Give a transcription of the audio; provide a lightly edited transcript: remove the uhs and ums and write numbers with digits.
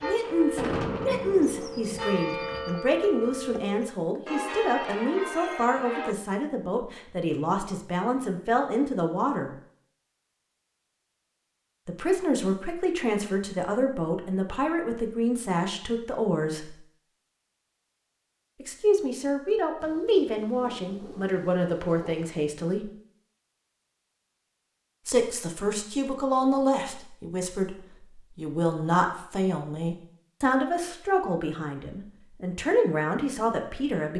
"Mittens! Mittens!" he screamed, and breaking loose from Anne's hold, he stood up and leaned so far over the side of the boat that he lost his balance and fell into the water. The prisoners were quickly transferred to the other boat, and the pirate with the green sash took the oars. "Excuse me, sir, we don't believe in washing," muttered one of the poor things hastily. "6, the first cubicle on the left," he whispered. "You will not fail me." Sound of a struggle behind him, and turning round he saw that Peter had